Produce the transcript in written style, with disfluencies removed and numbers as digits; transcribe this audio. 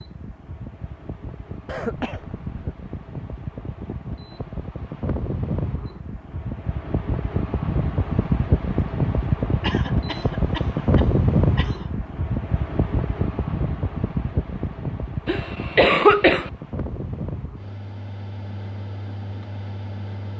(no speech)